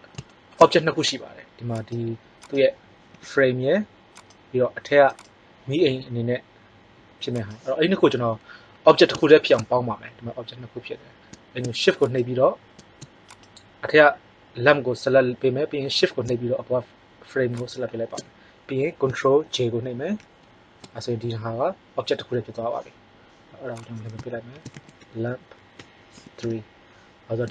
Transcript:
object နှစ်ခုရှိပါတယ်ဒီမှာဒီသူ့ရဲ့ frame ရယ်ပြီးတော့အထက်ကမီးအိမ်အနေနဲ့ဖြစ်နေဟာအဲ့တော့အဲ့ဒီနှစ်ခုကျွန်တော် object တစ်ခုတည်းဖြစ်အောင်ပေါင်းပါမယ်ဒီမှာ object နှစ်ခုဖြစ်တယ်အဲ့ဒီ shift ကိုနှိပ်ပြီးတော့အထက်က lamp ကို select ပေးမယ်ပြီးရင် shift ကိုနှိပ်ပြီးတော့အပေါ် frame ကို select ပေးလိုက်ပါမယ်ပြီးရင် control J ကိုနှိပ်မယ်အဲ့ဆိုဒီဟာက object တစ်ခုတည်းဖြစ်သွားပါပြီအဲ့ဒါကိုကျွန်တော်နှိပ်ပေးလိုက်မယ် lamp 3အဲ့တော့